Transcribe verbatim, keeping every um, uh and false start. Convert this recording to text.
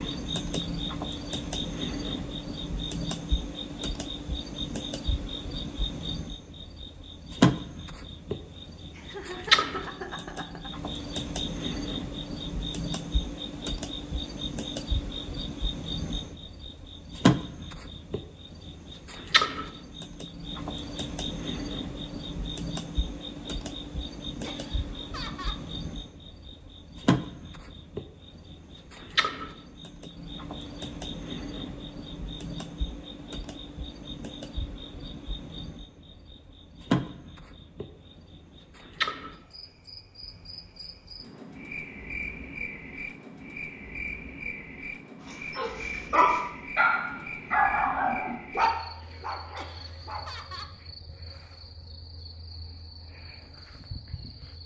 (no speech)